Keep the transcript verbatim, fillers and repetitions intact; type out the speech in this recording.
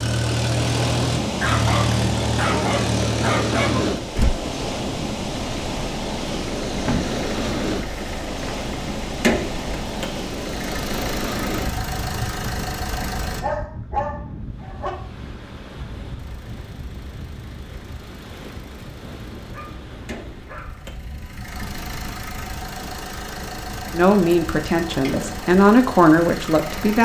No mean pretensions, and on a corner which looked to be